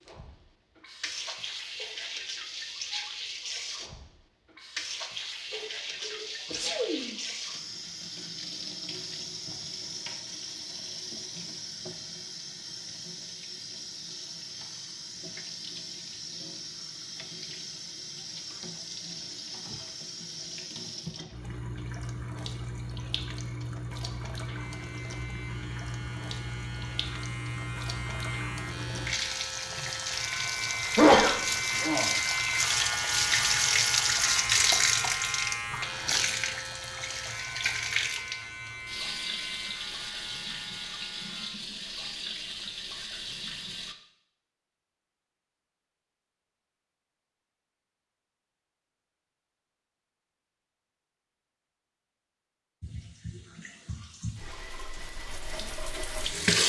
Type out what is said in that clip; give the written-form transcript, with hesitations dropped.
(no speech)